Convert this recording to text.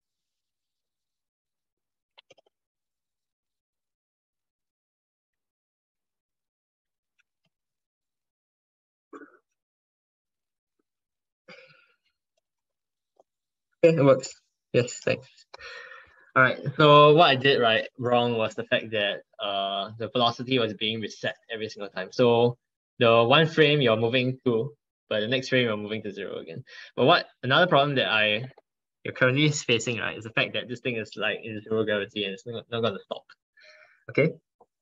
Okay, it works. Yes, thanks. All right, so what I did wrong was the fact that the velocity was being reset every single time. So the one frame you're moving to, but the next frame you're moving to 0 again. But another problem that you're currently facing, is the fact that this thing is in zero gravity and it's not going to stop. Okay,